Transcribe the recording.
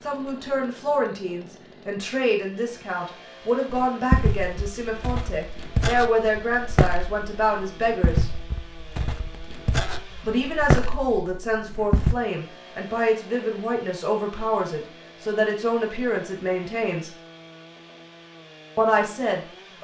Some who turned Florentines and trade and discount would have gone back again to Simefonte, there where their grandsires went about as beggars. But even as a coal that sends forth flame, and by its vivid whiteness overpowers it, so that its own appearance it maintains, what I said,